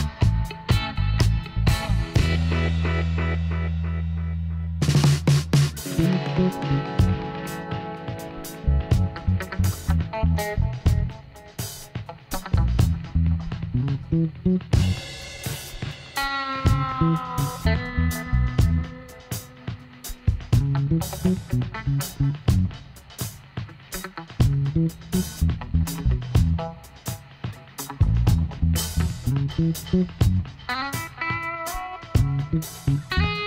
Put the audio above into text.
(no speech)